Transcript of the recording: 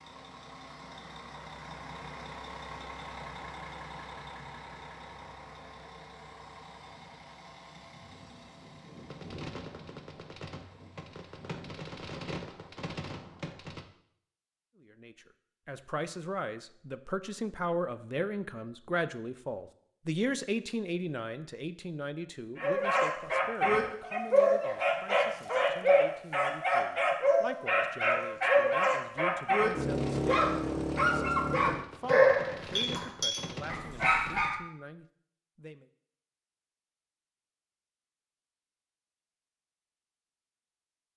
Nature. As prices rise, the purchasing power of their incomes gradually falls. The years 1889 to 1892 witnessed a prosperity that culminated in a crisis in September 1893, likewise generally experienced as due to the onset of the system, followed by a period of depression lasting until 1890.